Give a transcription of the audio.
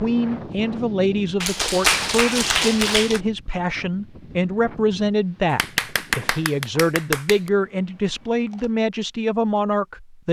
Queen and the ladies of the court further stimulated his passion and represented that, if he exerted the vigor and displayed the majesty of a monarch,